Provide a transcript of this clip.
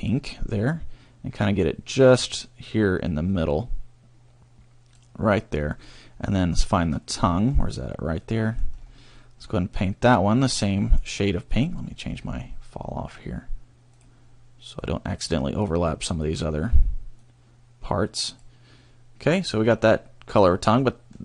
ink there and kind of get it just here in the middle, right there. And then let's find the tongue. Where's that at? Right there. Let's go ahead and paint that one the same shade of pink. Let me change my fall off here so I don't accidentally overlap some of these other parts. Okay, so we got that color of tongue, but